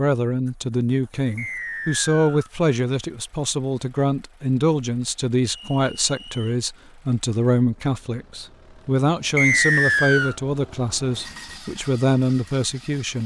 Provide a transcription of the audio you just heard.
brethren to the new king, who saw with pleasure that it was possible to grant indulgence to these quiet sectaries and to the Roman Catholics, without showing similar favour to other classes which were then under persecution.